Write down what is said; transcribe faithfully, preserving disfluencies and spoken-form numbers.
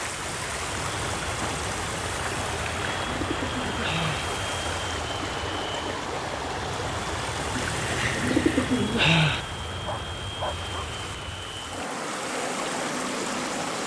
(no speech)